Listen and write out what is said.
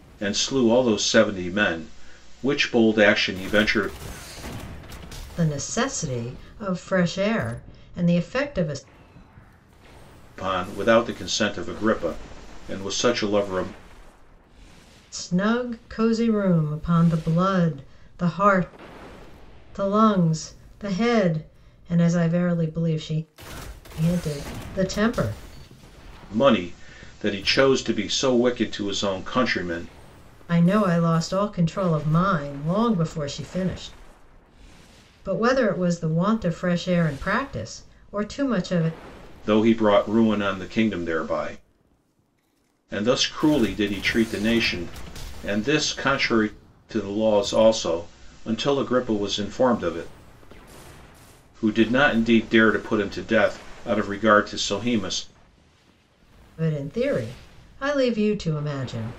and slew all those 70 men, which bold action he ventured. The necessity of fresh air and the effect of it upon without the consent of Agrippa, and was such a lover of snug, cozy room upon the blood, the heart, the lungs, the head, and as I verily believe she hinted, the temper. Money, that he chose to be so wicked to his own countrymen. I know I lost all control of mine long before she finished. But whether it was the want of fresh air in practice, or too much of it, though he brought ruin on the kingdom thereby. And thus cruelly did he treat the nation, and this contrary to the laws also, until Agrippa was informed of it, who did not indeed dare to put him to death out of regard to Sohemus. But in theory, I leave you to imagine.